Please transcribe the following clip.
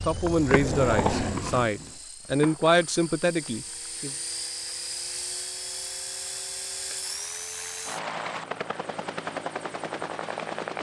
The top woman raised her eyes, sighed, and inquired sympathetically,